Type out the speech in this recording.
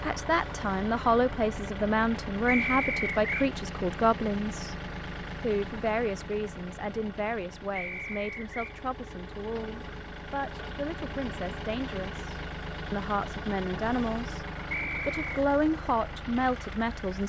At that time the hollow places of the mountain were inhabited by creatures called goblins, who for various reasons and in various ways made themselves troublesome to all, but to the little Princess dangerous in the hearts of men and animals, but of glowing hot melted metals and